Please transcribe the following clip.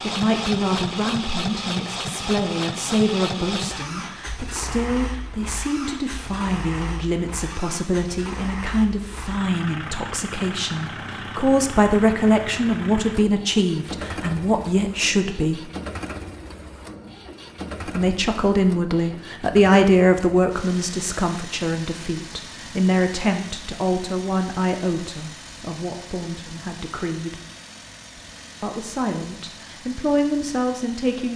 It might be rather rampant in its display and savour of boasting, but still they seem to defy the old limits of possibility in a kind of fine intoxication, caused by the recollection of what had been achieved and what yet should be. And they chuckled inwardly at the idea of the workmen's discomfiture and defeat in their attempt to alter one iota of what Thornton had decreed, but were silent, employing themselves in taking